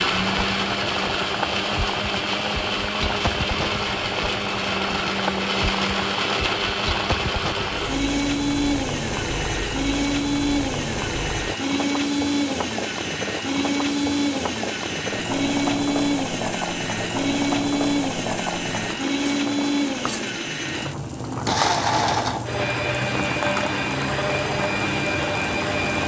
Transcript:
(no speech)